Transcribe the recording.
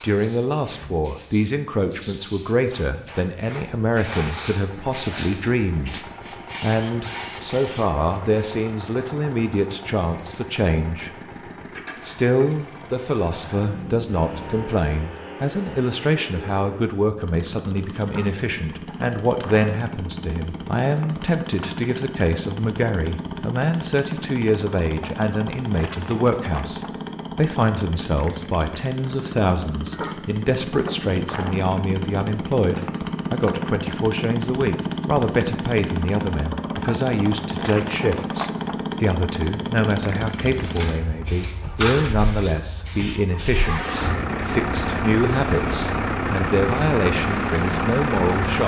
During the last war, these encroachments were greater than any American could have possibly dreamed, and so far there seems little immediate chance for change. Still, the philosopher does not complain. As an illustration of how a good worker may suddenly become inefficient, and what then happens to him, I am tempted to give the case of McGarry, a man 32 years of age and an inmate of the workhouse. They find themselves, by tens of thousands, in desperate straits in the army of the unemployed. I got 24 shillings a week, rather better pay than the other men, because I used to take shifts. The other two, no matter how capable they may be, will nonetheless be inefficients, fixed new habits, and their violation brings no moral shock.